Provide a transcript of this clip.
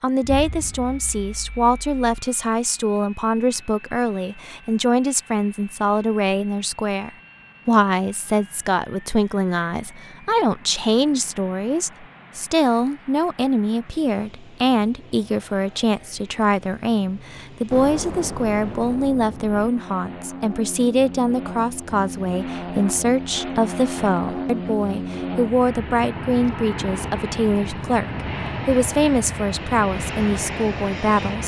On the day the storm ceased, Walter left his high stool and ponderous book early, and joined his friends in solid array in their square. "Why," said Scott with twinkling eyes, "I don't change stories." Still, no enemy appeared, and, eager for a chance to try their aim, the boys of the square boldly left their own haunts and proceeded down the cross causeway in search of the foe. A boy who wore the bright green breeches of a tailor's clerk, who was famous for his prowess in these schoolboy battles,